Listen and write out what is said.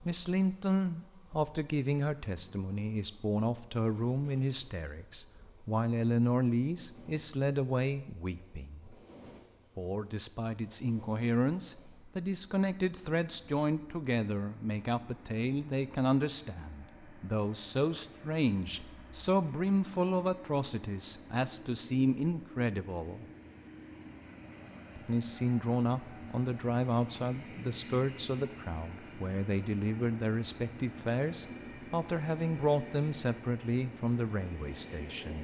Miss Linton, after giving her testimony, is borne off to her room in hysterics, while Eleanor Lees is led away weeping. For despite its incoherence, the disconnected threads joined together make up a tale they can understand, though so strange, so brimful of atrocities as to seem incredible. Is seen drawn up on the drive outside the skirts of the crowd, where they delivered their respective fares after having brought them separately from the railway station.